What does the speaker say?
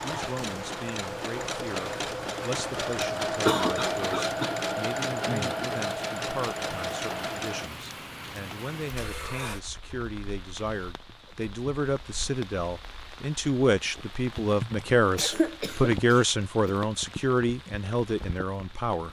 These Romans, being in great fear, lest the place should be taken by force, made an agreement with them to depart on certain conditions. And when they had obtained the security they desired, they delivered up the citadel, into which the people of Machaerus put a garrison for their own security and held it in their own power.